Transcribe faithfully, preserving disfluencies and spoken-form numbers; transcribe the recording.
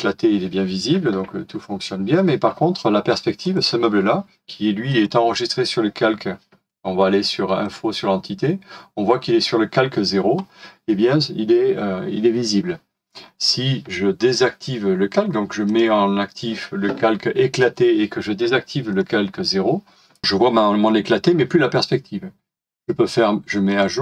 éclaté, il est bien visible, donc euh, tout fonctionne bien. Mais par contre, la perspective, ce meuble-là, qui lui est enregistré sur le calque, on va aller sur info sur l'entité, on voit qu'il est sur le calque zéro, et eh bien il est, euh, il est visible. Si je désactive le calque, donc je mets en actif le calque éclaté et que je désactive le calque zéro, je vois mon, mon éclaté, mais plus la perspective. Je peux faire, je mets à jour.